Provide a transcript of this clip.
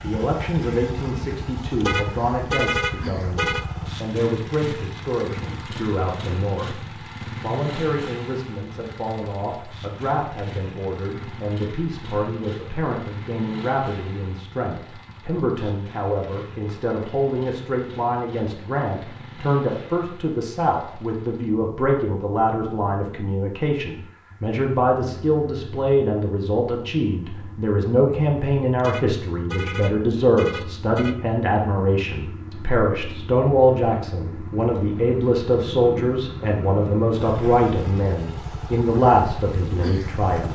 The elections of 1862 had gone against the government, and there was great discouragement throughout the North. Voluntary enlistments had fallen off, a draft had been ordered, and the peace party was apparently gaining rapidly in strength. Pemberton, however, instead of holding a straight line against Grant, turned at first to the south with the view of breaking the latter's line of communication. Measured by the skill displayed and the result achieved, there is no campaign in our history which better deserves study and admiration. Perished Stonewall Jackson, one of the ablest of soldiers and one of the most upright of men, in the last of his many triumphs.